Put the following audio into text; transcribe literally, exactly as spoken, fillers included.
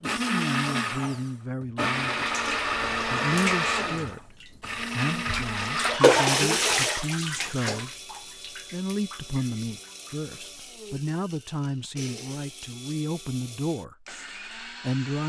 breathing very loudly, but neither scared, and at last he gathered a clean trove and leaped upon the meat first. But now the time seemed right to reopen the door and drive